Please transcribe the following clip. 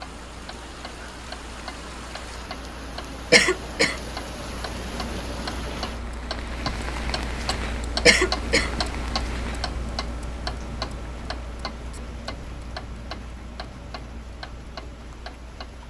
(no speech)